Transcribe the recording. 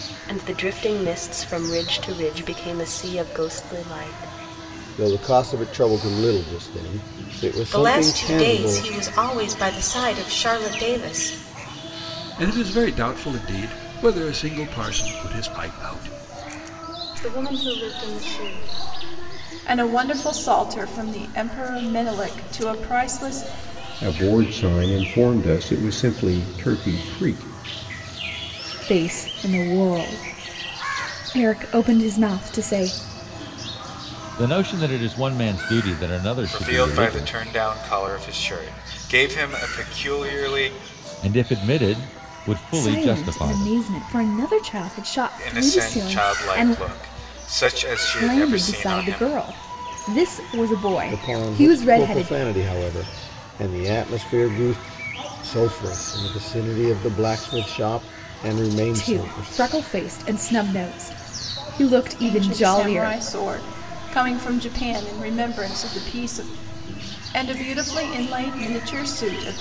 and the drifting mists from ridge to ridge became a sea of ghostly light. Though the cost of it troubled him little just then, it was something tangible. The last 2 days he was always by the side of Charlotte Davis. And it is very doubtful indeed whether a single parson put his pipe out. The woman who lived in the shoe. And a wonderful psalter from the Emperor Menelik to a priceless... A board sign informed us it was simply Turkey Creek. Face in the world. Eric opened his mouth to say... The notion that it is one man's duty that another should be revealed by the turned-down collar of his shirt gave him a peculiarly... And if admitted, would fully justify it. Amazement, for another child had shot through the ceiling childlike look, such as she had never seen on him. The girl. This was a boy. He was redheaded. Profanity, however, and the atmosphere grew sulphurous in the vicinity of the blacksmith shop and remained sulphurous. Freckle-faced and snub-nosed. He looked even jollier. Samurai sword, coming from Japan in remembrance of the peace of... and a beautifully inlaid miniature suit of